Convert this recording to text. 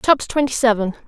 Tops 27.